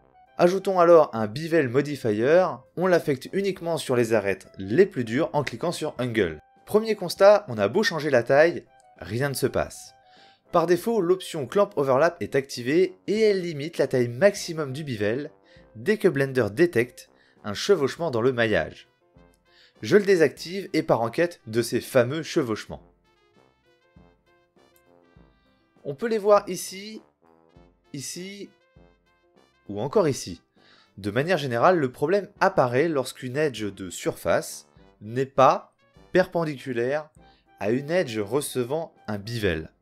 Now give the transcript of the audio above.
Ajoutons alors un bevel modifier, on l'affecte uniquement sur les arêtes les plus dures en cliquant sur Angle. Premier constat, on a beau changer la taille, rien ne se passe. Par défaut, l'option Clamp Overlap est activée et elle limite la taille maximum du bevel dès que Blender détecte un chevauchement dans le maillage. Je le désactive et pars en quête de ces fameux chevauchements. On peut les voir ici, ici ou encore ici. De manière générale, le problème apparaît lorsqu'une edge de surface n'est pas perpendiculaire à une edge recevant un bevel.